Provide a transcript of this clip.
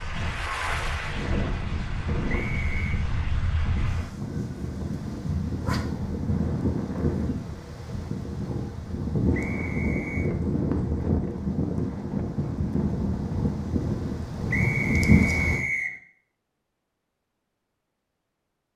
(no speech)